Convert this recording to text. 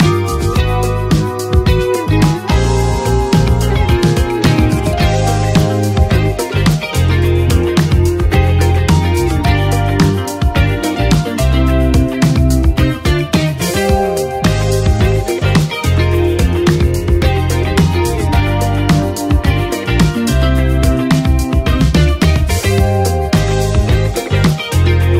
(no speech)